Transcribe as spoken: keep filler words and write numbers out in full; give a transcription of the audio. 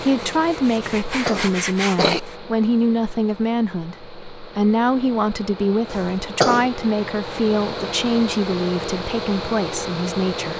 He had tried to make her think of him as a man, when he knew nothing of manhood, and now he wanted to be with her and to try to make her feel the change he believed had taken place in his nature.